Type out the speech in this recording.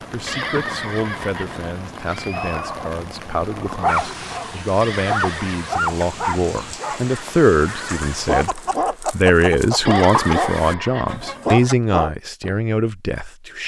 Her secrets, old feather fans, tasseled dance cards, powdered with musk, a god of amber beads and a locked drawer. And a third, Stephen said, there is, who wants me for odd jobs. Amazing eyes staring out of death to